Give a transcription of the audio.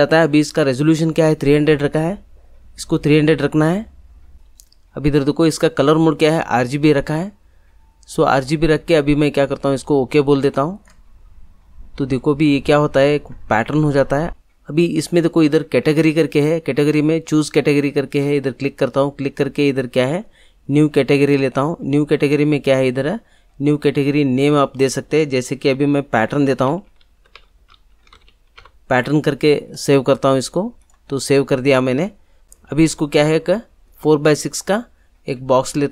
जाता है। अभी इसका रेजोल्यूशन क्या है, 300 रखा है, इसको 300 रखना है। अभी इधर देखो इसका कलर मोड क्या है, RGB रखा है। सो RGB रख के अभी मैं क्या करता हूँ, इसको ओके बोल देता हूँ। तो देखो भी ये क्या होता है, एक पैटर्न हो जाता है। अभी इसमें देखो इधर कैटेगरी करके है, कैटेगरी में चूज कैटेगरी करके है, इधर क्लिक करता हूँ। क्लिक करके इधर क्या है, न्यू कैटेगरी लेता हूँ। न्यू कैटेगरी में क्या है, इधर है न्यू कैटेगरी नेम आप दे सकते हैं। जैसे कि अभी मैं पैटर्न देता हूँ, पैटर्न करके सेव करता हूँ इसको। तो सेव कर दिया मैंने। अभी इसको क्या है, 4x6 का एक बॉक्स लेता